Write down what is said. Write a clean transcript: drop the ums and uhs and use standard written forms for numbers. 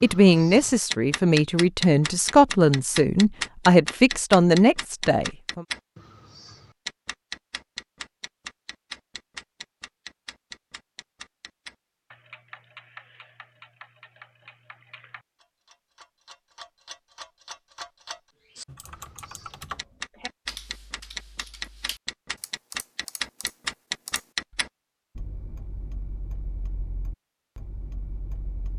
It being necessary for me to return to Scotland soon, I had fixed on the next day.